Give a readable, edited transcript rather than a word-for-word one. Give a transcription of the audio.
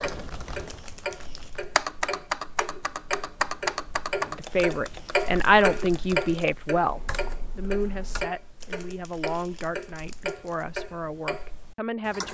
The favorite, and I don't think you've behaved well. The moon has set, and we have a long, dark night before us for our work. Come and have a